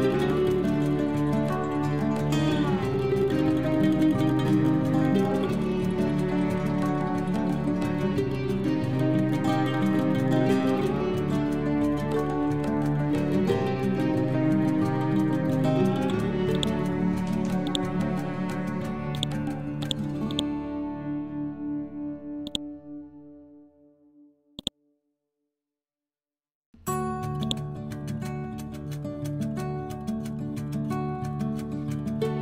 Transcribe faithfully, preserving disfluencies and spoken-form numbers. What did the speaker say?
(no speech)